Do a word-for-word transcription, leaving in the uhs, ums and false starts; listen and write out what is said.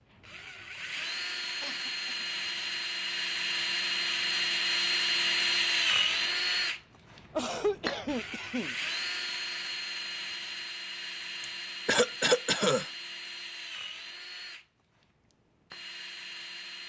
(no speech)